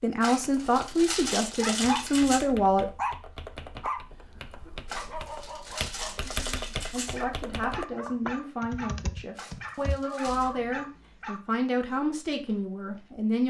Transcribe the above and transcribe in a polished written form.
Then Allison thoughtfully suggested a handsome leather wallet and selected half a dozen new fine handkerchiefs. Wait a little while there and find out how mistaken you were, and then